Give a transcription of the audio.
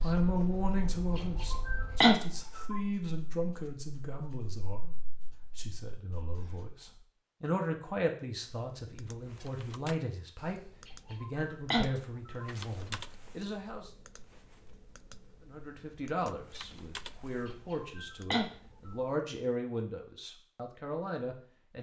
I am a warning to others, just as thieves and drunkards and gamblers are, she said in a low voice. In order to quiet these thoughts of evil import, he lighted his pipe and began to prepare for returning home. It is a house, $150, with queer porches to it and large, airy windows. South Carolina,